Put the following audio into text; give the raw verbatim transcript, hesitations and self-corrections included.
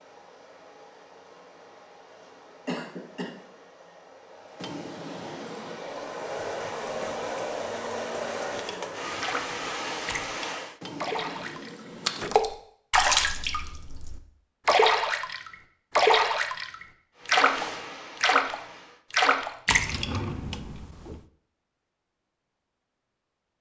(no speech)